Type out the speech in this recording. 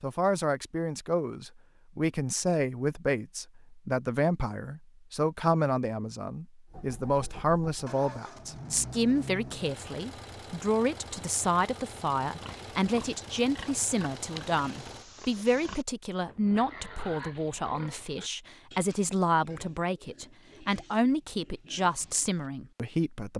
So far as our experience goes, we can say with Bates that the vampire, so common on the Amazon, is the most harmless of all bats. Skim very carefully, draw it to the side of the fire and let it gently simmer till done. Be very particular not to pour the water on the fish, as it is liable to break it, and only keep it just simmering. The heat at the